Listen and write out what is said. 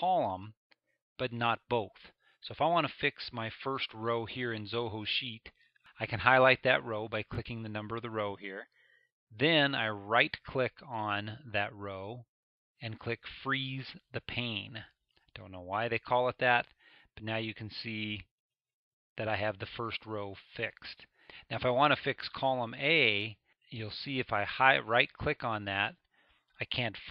column, but not both. So if I want to fix my first row here in Zoho Sheet, I can highlight that row by clicking the number of the row here. Then I right-click on that row and click Freeze the Pane. Don't know why they call it that, but now you can see that I have the first row fixed. Now if I want to fix column A, you'll see if I right-click on that, I can't